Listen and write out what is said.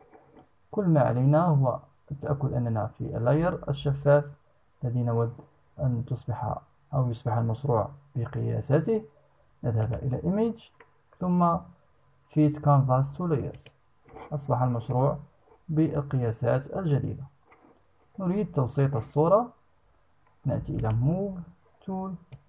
كل ما علينا هو التأكد أننا في اللاير الشفاف الذي نود أن يصبح المشروع بقياساته. نذهب إلى Image ثم Fit Canvas to Layers. أصبح المشروع بالقياسات الجديدة. نريد توسيط الصورة، نأتي إلى Move Tool